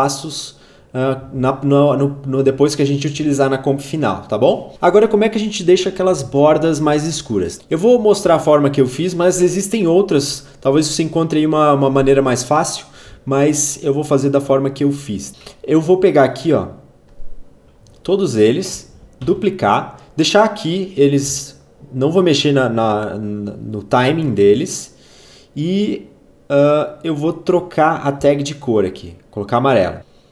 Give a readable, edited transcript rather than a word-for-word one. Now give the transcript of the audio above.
passos depois que a gente utilizar na comp final, tá bom? Agora, como é que a gente deixa aquelas bordas mais escuras? Eu vou mostrar a forma que eu fiz, mas existem outras. Talvez você encontre aí uma maneira mais fácil, mas eu vou fazer da forma que eu fiz. Eu vou pegar aqui, ó, todos eles, duplicar, deixar aqui eles, não vou mexer no timing deles, e eu vou trocar a tag de cor aqui, colocar amarelo.